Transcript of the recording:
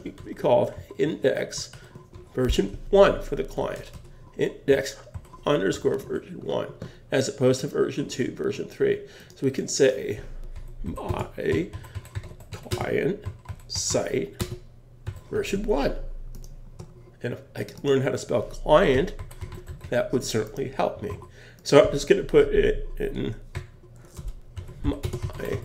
It we call index version 1 for the client. Index underscore version 1 as opposed to version 2, version 3. So we can say my client site version 1. And if I could learn how to spell client, that would certainly help me. So I'm just going to put it in my